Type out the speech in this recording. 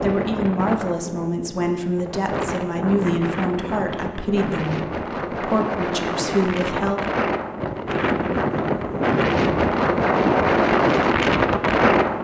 There were even marvelous moments when, from the depths of my newly informed heart, I pitied them, poor creatures who, with help